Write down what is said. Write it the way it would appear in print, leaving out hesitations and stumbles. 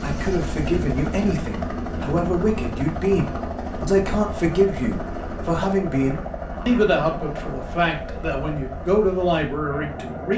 I could have forgiven you anything, however wicked you'd been. But I can't forgive you for having been... Leave it out, but for the fact that when you go to the library to read